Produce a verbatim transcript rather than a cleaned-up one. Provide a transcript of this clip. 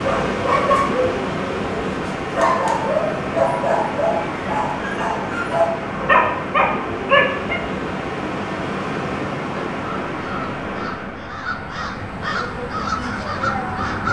(no speech)